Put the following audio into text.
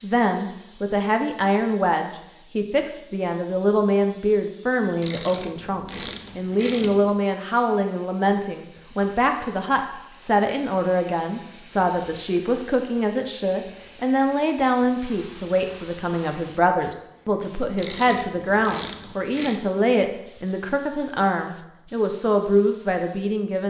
Then, with a heavy iron wedge, he fixed the end of the little man's beard firmly in the oaken trunk, and leaving the little man howling and lamenting, went back to the hut, set it in order again, saw that the sheep was cooking as it should, and then lay down in peace to wait for the coming of his brothers, able to put his head to the ground, or even to lay it in the crook of his arm. It was so bruised by the beating given